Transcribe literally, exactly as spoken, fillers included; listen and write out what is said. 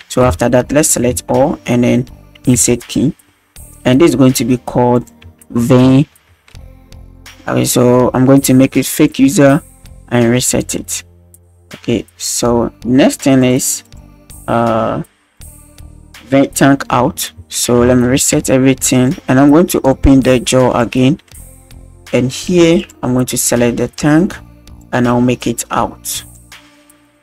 So after that, let's select all and then insert key, and this is going to be called then. Okay, so I'm going to make it fake user and reset it. Okay, so next thing is uh vent tank out. So let me reset everything, and I'm going to open the jaw again, and here I'm going to select the tank and I'll make it out.